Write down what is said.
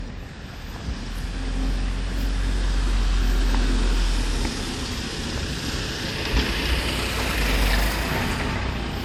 (no speech)